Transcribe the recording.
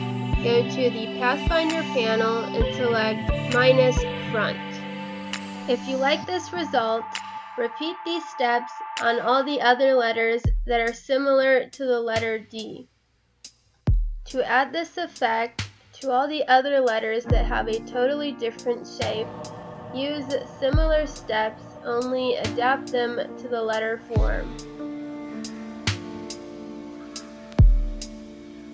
Go to the Pathfinder panel and select -front. If you like this result, repeat these steps on all the other letters that are similar to the letter D. To add this effect to all the other letters that have a totally different shape, use similar steps, only adapt them to the letter form.